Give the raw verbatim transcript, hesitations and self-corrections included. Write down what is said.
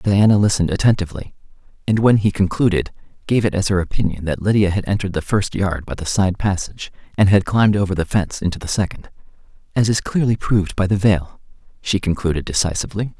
Diana listened attentively, and when he concluded, gave it as her opinion that Lydia had entered the first yard by the side passage and had climbed over the fence into the second. As is clearly proved by the veil, she concluded decisively.